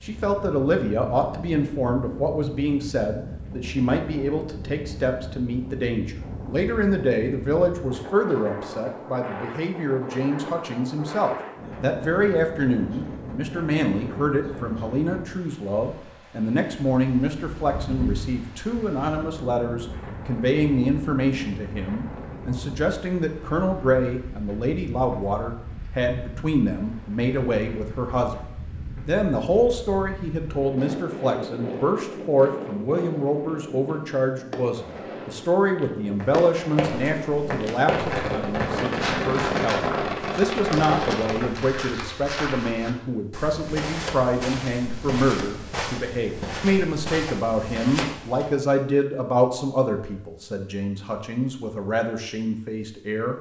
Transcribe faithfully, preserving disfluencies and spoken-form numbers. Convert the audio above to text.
She felt that Olivia ought to be informed of what was being said, that she might be able to take steps to meet the danger. Later in the day, the village was further upset by the behavior of James Hutchings himself. That very afternoon, Mister Manley heard it from Helena Truslove, and the next morning Mister Flexen received two anonymous letters conveying the information to him, and suggesting that Colonel Grey and the Lady Loudwater had, between them, made away with her husband. Then the whole story he had told Mister Flexen burst forth from William Roper's overcharged bosom, the story with the embellishments natural to the lapse of time since its first telling. This was not the way in which it expected a man who would presently be tried and hanged for murder to behave. "I made a mistake about him, like as I did about some other people," said James Hutchings, with a rather shamefaced air.